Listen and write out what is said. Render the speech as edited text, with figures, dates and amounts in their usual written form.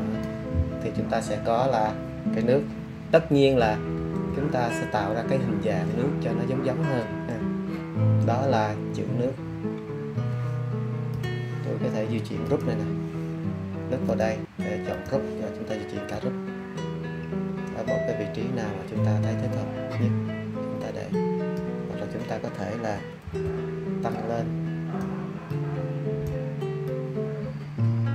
thì chúng ta sẽ có là cái nước. Tất nhiên là chúng ta sẽ tạo ra cái hình dạng nước cho nó giống hơn. Đó là chữ nước. Tôi có thể di chuyển group này nè, click vào đây để chọn group và chúng ta di chuyển cả group ở một cái vị trí nào mà chúng ta thấy thích hợp nhất chúng ta để, hoặc là chúng ta có thể là tăng lên